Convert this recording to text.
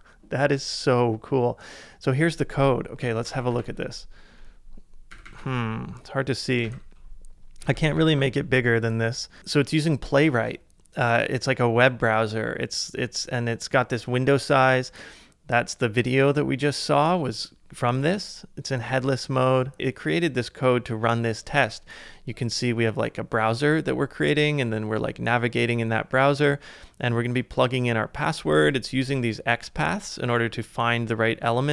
That is so cool. So here's the code. Okay, let's have a look at this. It's hard to see. I can't really make it bigger than this. So it's using Playwright. It's like a web browser. And it's got this window size. That's the video that we just saw was from this. It's in headless mode. It created this code to run this test. You can see we have like a browser that we're creating, and then we're like navigating in that browser, and we're going to be plugging in our password. It's using these XPaths in order to find the right element.